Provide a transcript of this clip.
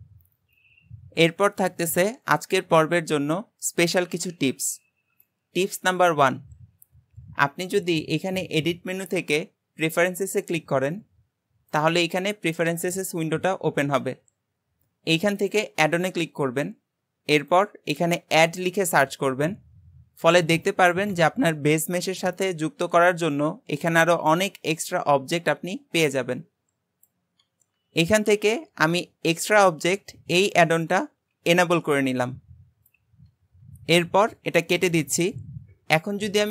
এরপর থাকতেছে আজকের পর্বের জন্য স্পেশাল কিছু টিপস। টিপস নাম্বার 1, আপনি যদি এখানে এডিট মেনু থেকে প্রেফারেন্সেসে ক্লিক করেন তাহলে এখানে প্রেফারেন্সেস উইন্ডোটা ওপেন হবে। এইখান থেকে অ্যাড-অনে ক্লিক করবেন, এরপর এখানে অ্যাড লিখে সার্চ করবেন। ফলে দেখতে পারবেন যে আপনার বেস মেশের সাথে যুক্ত করার জন্য এখানে আরও অনেক এক্সট্রা অবজেক্ট আপনি পেয়ে যাবেন। এখান থেকে আমি এক্সট্রা অবজেক্ট এই অ্যাড-অনটা এনেবল করে নিলাম, এরপর এটা কেটে দিচ্ছি। এখন যদি আমি